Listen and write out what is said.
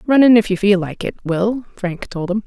Run in if you feel like it, Will, Frank told him.